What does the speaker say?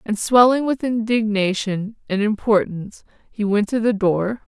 and swelling with indignation and importance, he went to the door,